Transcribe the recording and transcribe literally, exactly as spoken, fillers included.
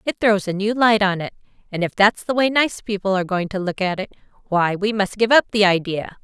It throws a new light on it. And if that's the way nice people are going to look at it, why, we must give up the idea.